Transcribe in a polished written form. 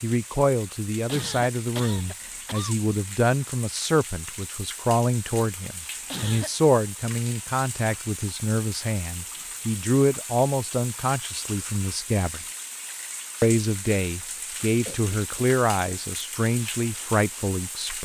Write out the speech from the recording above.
He recoiled to the other side of the room, as he would have done from a serpent which was crawling toward him, and his sword coming in contact with his nervous hand, he drew it almost unconsciously from the scabbard. The rays of day gave to her clear eyes a strangely frightful expression.